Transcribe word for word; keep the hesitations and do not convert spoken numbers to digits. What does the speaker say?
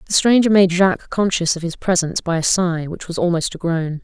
The stranger made Jacques conscious of his presence by a sigh which was almost a groan.